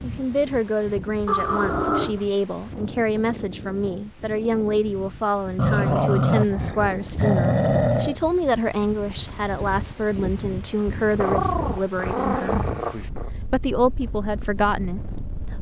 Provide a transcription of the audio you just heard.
You can bid her go to the Grange at once, if she be able, and carry a message from me, that our young lady will follow in time to attend the squire's funeral. She told me that her anguish had at last spurred Linton to incur the risk of liberating her. But the old people had forgotten it.